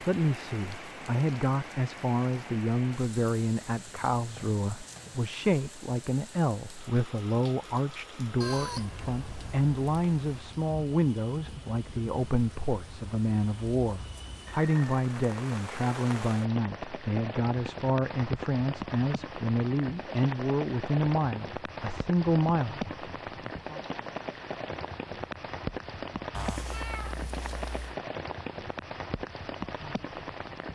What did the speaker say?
Let me see. I had got as far as the young Bavarian at Karlsruhe. Was shaped like an L, with a low arched door in front and lines of small windows like the open ports of a man of war. Hiding by day and traveling by night, they had got as far into France as Remilly and were within a mile, a single mile.